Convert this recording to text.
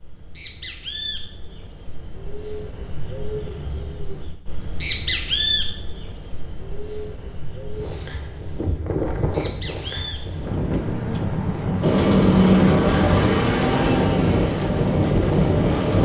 (no speech)